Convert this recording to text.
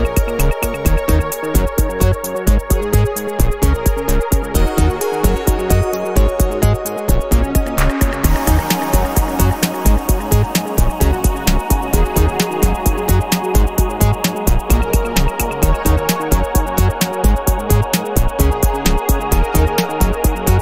(no speech)